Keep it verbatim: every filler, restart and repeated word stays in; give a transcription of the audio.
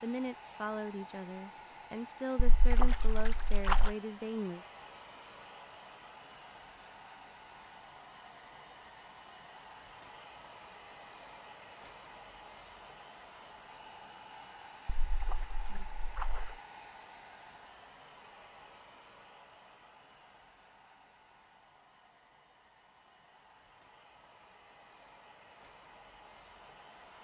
The minutes followed each other, and still the servant below stairs waited vainly.